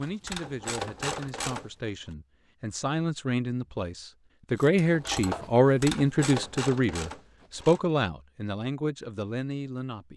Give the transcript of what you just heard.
When each individual had taken his proper station, and silence reigned in the place, the gray-haired chief, already introduced to the reader, spoke aloud in the language of the Lenni Lenape.